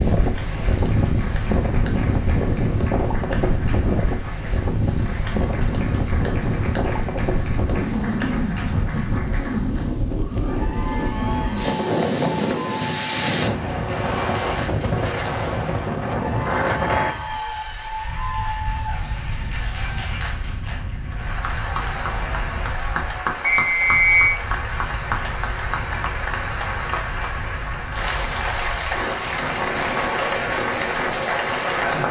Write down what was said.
(no speech)